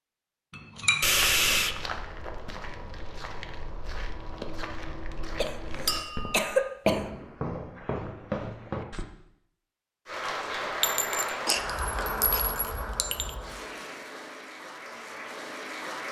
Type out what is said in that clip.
(no speech)